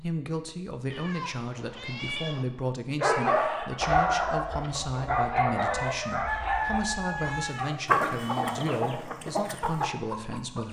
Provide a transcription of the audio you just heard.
him guilty of the only charge that could be formally brought against him, the charge of homicide by premeditation. Homicide by misadventure occurring in a duel is not a punishable offence by the